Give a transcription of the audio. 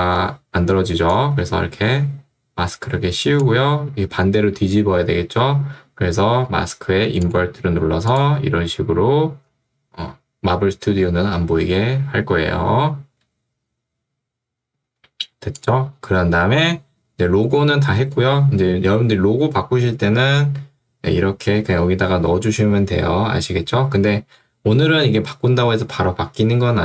안 들어지죠. 그래서 이렇게 마스크를 이렇게 씌우고요. 이 반대로 뒤집어야 되겠죠. 그래서 마스크에 인버트를 눌러서 이런 식으로 마블 스튜디오는 안 보이게 할 거예요. 됐죠? 그런 다음에 이제 로고는 다 했고요. 이제 여러분들이 로고 바꾸실 때는 이렇게 그냥 여기다가 넣어주시면 돼요. 아시겠죠? 근데 오늘은 이게 바꾼다고 해서 바로 바뀌는 건